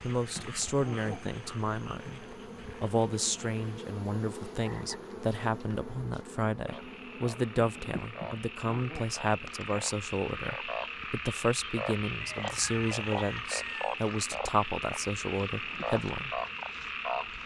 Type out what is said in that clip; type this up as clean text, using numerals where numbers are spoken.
The most extraordinary thing, to my mind, of all the strange and wonderful things that happened upon that Friday was the dovetailing of the commonplace habits of our social order with the first beginnings of the series of events that was to topple that social order headlong.